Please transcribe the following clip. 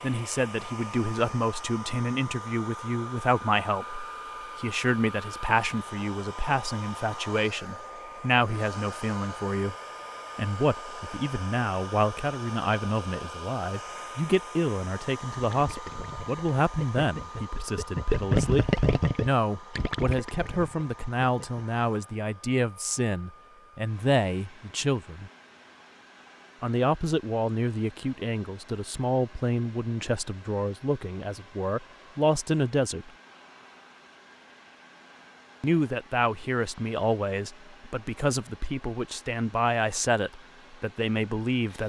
Then he said that he would do his utmost to obtain an interview with you without my help. He assured me that his passion for you was a passing infatuation. Now he has no feeling for you. And what if even now, while Katerina Ivanovna is alive, you get ill and are taken to the hospital? What will happen then? He persisted pitilessly. No, what has kept her from the canal till now is the idea of sin, and they, the children. On the opposite wall near the acute angle stood a small, plain wooden chest of drawers looking, as it were, lost in a desert. I knew that thou hearest me always, but because of the people which stand by I said it, that they may believe that